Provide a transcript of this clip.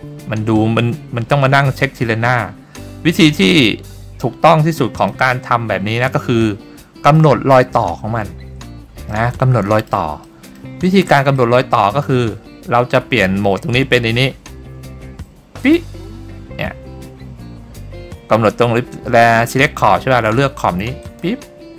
มันต้องมานั่งเช็คทีละหน้าวิธีที่ถูกต้องที่สุดของการทำแบบนี้นะก็คือกำหนดรอยต่อของมันนะกำหนดรอยต่อวิธีการกำหนดรอยต่อก็คือเราจะเปลี่ยนโหมดตรงนี้เป็นในนี้ปิ๊เนี่ยกำหนดตรงแล้ว select ขอบใช่ป่ะเราเลือกขอบนี้ปิ๊บ